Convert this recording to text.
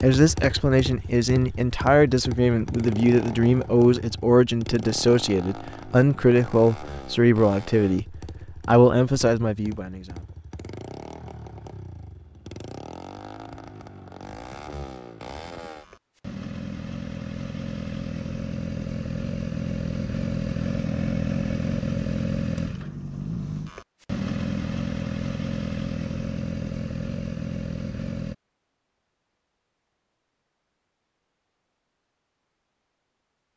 as this explanation is in entire disagreement with the view that the dream owes its origin to dissociated, uncritical cerebral activity. I will emphasize my view by an example.